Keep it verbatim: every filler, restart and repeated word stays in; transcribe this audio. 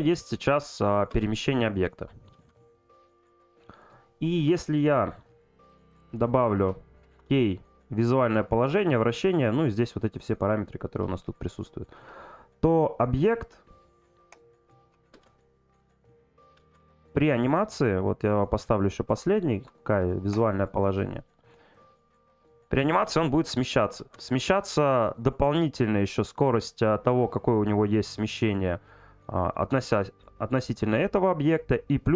Есть сейчас а, перемещение объекта. И если я добавлю key визуальное положение, вращение, ну и здесь вот эти все параметры, которые у нас тут присутствуют, то объект при анимации, вот я поставлю еще последний, key визуальное положение, при анимации он будет смещаться. Смещаться дополнительно еще скорость того, какое у него есть смещение относясь, относительно этого объекта, и плюс